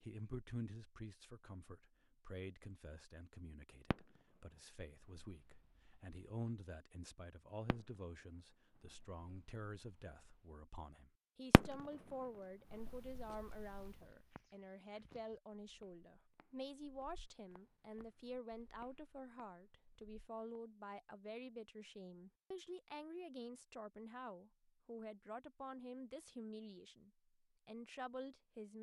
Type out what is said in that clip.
He importuned his priests for comfort, prayed, confessed, and communicated, but his faith was weak, and he owned that, in spite of all his devotions, the strong terrors of death were upon him. He stumbled forward and put his arm around her, and her head fell on his shoulder. Maisie watched him, and the fear went out of her heart, to be followed by a very bitter shame, especially angry against Torpenhow, who had brought upon him this humiliation, and troubled his